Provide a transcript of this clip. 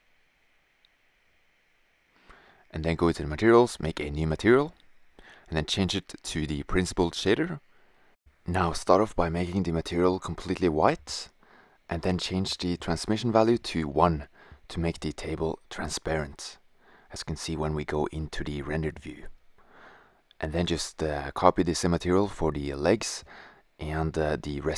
And then go to the materials, make a new material, and then change it to the principled shader. Now start off by making the material completely white, and then change the transmission value to 1 to make the table transparent, as you can see when we go into the rendered view. And then just copy the same material for the legs and the rest